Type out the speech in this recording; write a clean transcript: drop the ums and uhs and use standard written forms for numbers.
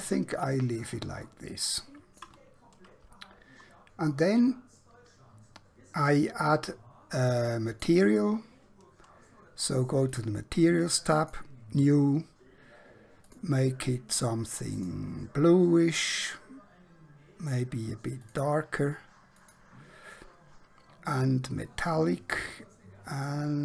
think I leave it like this. And then I add material. So go to the Materials tab, New, make it something bluish, maybe a bit darker, and metallic, and